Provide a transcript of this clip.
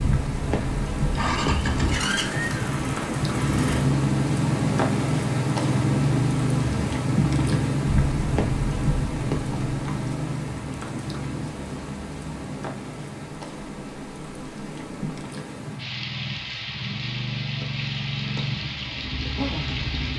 (no speech)